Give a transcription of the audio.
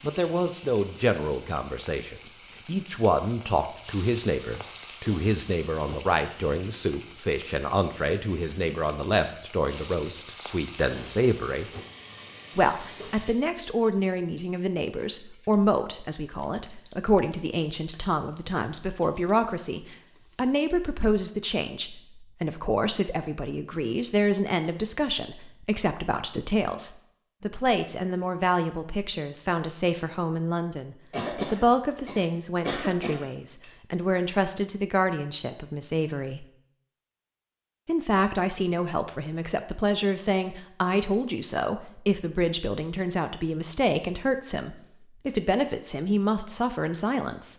But there was no general conversation. Each one talked to his neighbour on the right during the soup, fish, and entree, to his neighbour on the left during the roast, sweet and savoury. Well, at the next ordinary meeting of the neighbours, or mote, as we call it, according to the ancient tongue of the times before bureaucracy, a neighbour proposes the change, and of course, if everybody agrees, there is an end of discussion, except about details. The plate and the more valuable pictures found a safer home in London. The bulk of the things went country ways, and were entrusted to the guardianship of Miss Avery. In fact, I see no help for him except the pleasure of saying, "I told you so," if the bridge building turns out to be a mistake and hurts him. If it benefits him, he must suffer in silence.